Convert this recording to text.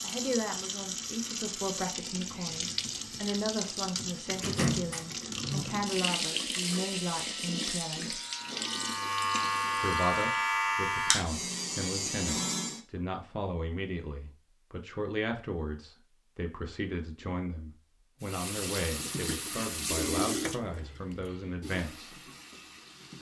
heady lamp was on each of the 4 brackets in the corners, and another swung from the centre of the ceiling, and candelabras threw many lights from the piano. Bravado, with the Count and Lieutenant, did not follow immediately, but shortly afterwards they proceeded to join them. When on their way, they were startled by loud cries from those in advance.